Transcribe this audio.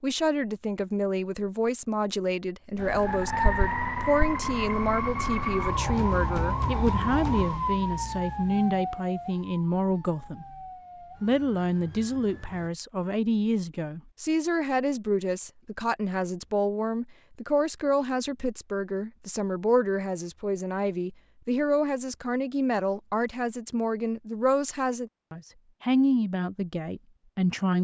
We shuddered to think of Milly, with her voice modulated and her elbows covered, pouring tea in the marble teepee of a tree murderer. It would hardly have been a safe noonday plaything in moral Gotham, let alone the dissolute Paris of 80 years ago. Caesar had his Brutus, the cotton has its bollworm, the chorus girl has her Pittsburgher, the summer boarder has his poison ivy, the hero has his Carnegie medal, art has its Morgan, the rose has its... Hanging about the gate and trying